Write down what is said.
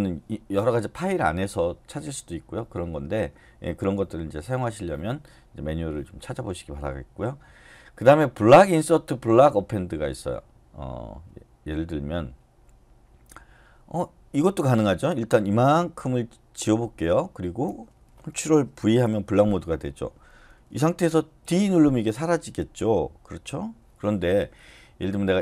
여러 가지 파일 안에서 찾을 수도 있고요. 그런 건데 그런 것들을 이제 사용하시려면 이제 매뉴얼을 좀 찾아보시기 바라겠고요. 그 다음에 블락 인서트, 블락 어펜드가 있어요. 예를 들면 이것도 가능하죠. 일단 이만큼을 지워볼게요. 그리고 컨트롤 V 하면 블락 모드가 되죠. 이 상태에서 D 누르면 이게 사라지겠죠. 그렇죠? 그런데 예를 들면 내가